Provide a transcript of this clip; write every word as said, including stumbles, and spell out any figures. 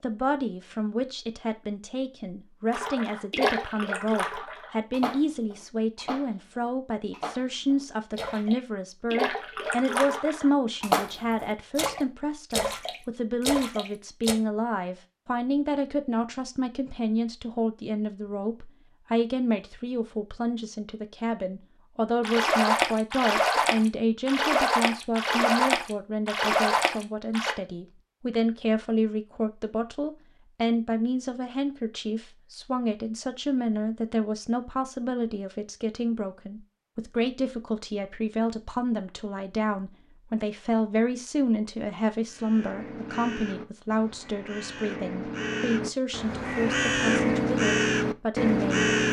The body from which it had been taken, resting as it did upon the rope, had been easily swayed to and fro by the exertions of the carnivorous bird, and it was this motion which had at first impressed us with the belief of its being alive. Finding that I could now trust my companions to hold the end of the rope, I again made three or four plunges into the cabin, although it was now quite dark, and a gentle background swell from the northward rendered the rope somewhat unsteady. We then carefully recorked the bottle, and by means of a handkerchief swung it in such a manner that there was no possibility of its getting broken. With great difficulty I prevailed upon them to lie down, when they fell very soon into a heavy slumber, accompanied with loud stertorous breathing. The exertion to force the passage below, but in vain.